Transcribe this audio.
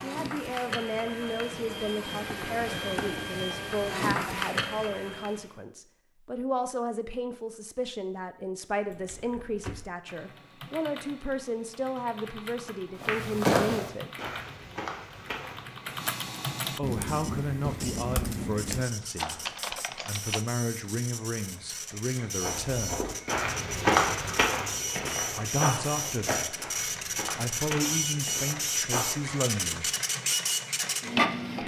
Valandi knows he has been the talk of Paris for a week and is full half a head taller in consequence, but who also has a painful suspicion that, in spite of this increase of stature, one or two persons still have the perversity to think him diminutive. Oh, how could I not be ardent for eternity, and for the marriage ring of rings, the ring of the return? I dance after them. I follow even faint traces lonely.